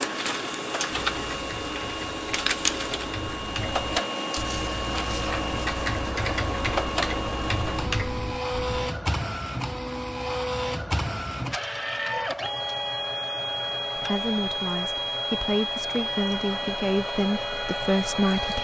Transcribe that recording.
Ever motorised, he played the street melody he gave them the first night he